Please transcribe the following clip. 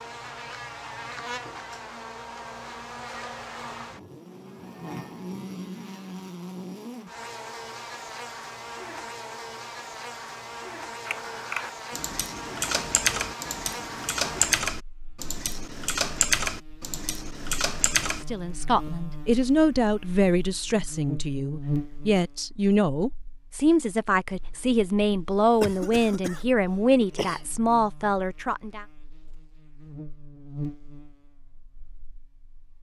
Still in Scotland. It is no doubt very distressing to you, yet, you know... Seems as if I could see his mane blow in the wind and hear him whinny to that small feller trotting down.